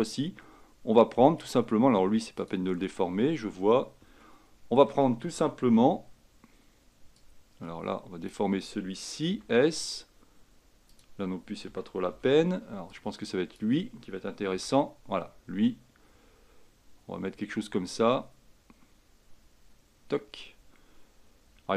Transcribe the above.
Voici, on va prendre tout simplement, alors lui c'est pas peine de le déformer, je vois, on va prendre tout simplement, alors là on va déformer celui-ci, S, là non plus c'est pas trop la peine, alors je pense que ça va être lui qui va être intéressant, voilà, lui, on va mettre quelque chose comme ça, toc.